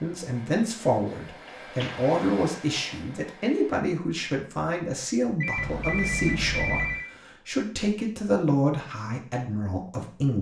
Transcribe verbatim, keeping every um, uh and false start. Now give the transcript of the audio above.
and thenceforward an order was issued that anybody who should find a seal bottle on the seashore should take it to the Lord High Admiral of England.